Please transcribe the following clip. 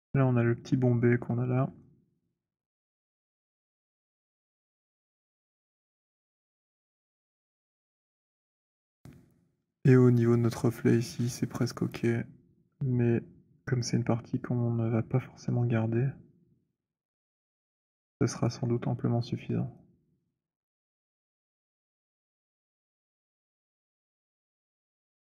Là, on a le petit Bombay qu'on a là. Et au niveau de notre reflet ici, c'est presque ok. Mais comme c'est une partie qu'on ne va pas forcément garder, ce sera sans doute amplement suffisant.